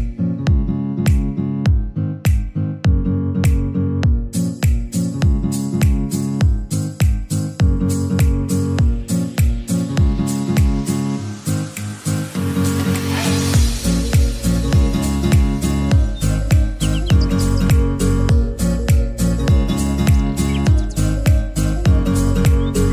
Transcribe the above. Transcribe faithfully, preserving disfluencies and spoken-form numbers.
(no speech)